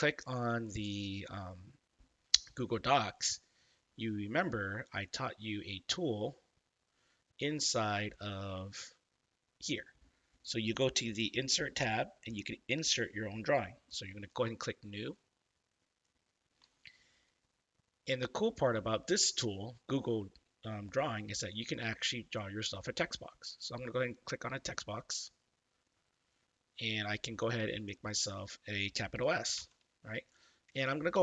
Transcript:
click on the Google Docs, you remember I taught you a tool inside of here. So you go to the Insert tab and you can insert your own drawing. So you're going to go ahead and click New. And the cool part about this tool, Google Drawing, is that you can actually draw yourself a text box. So I'm going to go ahead and click on a text box. And I can go ahead and make myself a capital S, right? And I'm going to go